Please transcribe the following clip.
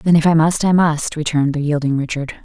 "Then if I must, I must," returned the yielding Richard.